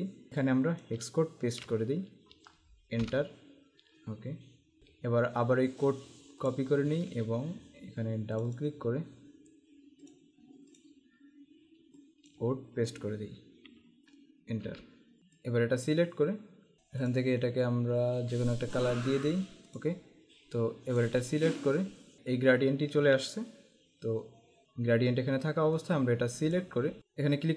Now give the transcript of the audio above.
এখানে আমরা hex code paste করে দিই, এন্টার। ওকে, এবার আবার এই কোড কপি করে নিই এবং এখানে ডাবল ক্লিক করে কোড পেস্ট করে দিই, এন্টার। এবার এটা সিলেক্ট করে এখান থেকে এটাকে আমরা যে কোনো একটা কালার দিয়ে দিই। ওকে, তো এবার এটা সিলেক্ট করে এই গ্রেডিয়েন্টটি চলে আসছে। তো গ্রেডিয়েন্ট এখানে থাকা অবস্থায় আমরা এটা সিলেক্ট করে এখানে ক্লিক